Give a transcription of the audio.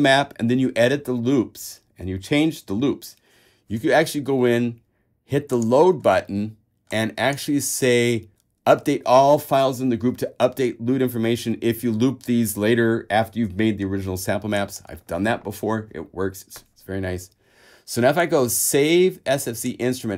map and then you edit the loops and you change the loops, you could actually go in, hit the load button, and actually say update all files in the group to update loop information if you loop these later after you've made the original sample maps. I've done that before. It works. It's very nice. So now if I go save SFC instrument